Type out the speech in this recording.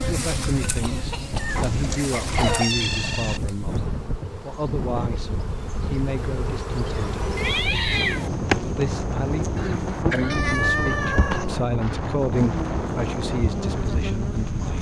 The veterinary thinks that he grew up hunting with his father and mother, or otherwise he may grow discontented. This Ali will speak silent according as you see his disposition and mind.